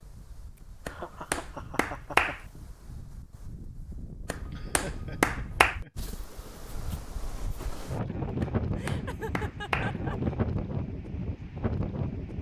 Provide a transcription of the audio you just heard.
(no speech)